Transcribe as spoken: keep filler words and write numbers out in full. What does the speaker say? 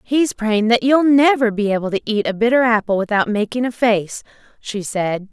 He's praying that you'll never be able to eat a bitter apple without making a face, she said.